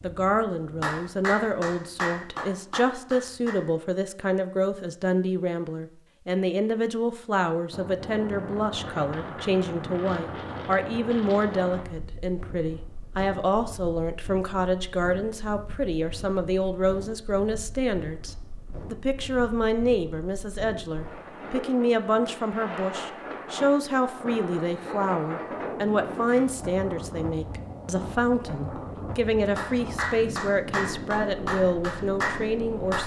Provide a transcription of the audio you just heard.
The garland rose, another old sort, is just as suitable for this kind of growth as Dundee Rambler, and the individual flowers of a tender blush color, changing to white, are even more delicate and pretty. I have also learnt from cottage gardens how pretty are some of the old roses grown as standards. The picture of my neighbor, Mrs. Edgeler, picking me a bunch from her bush, shows how freely they flower and what fine standards they make. As a fountain, giving it a free space where it can spread at will with no training or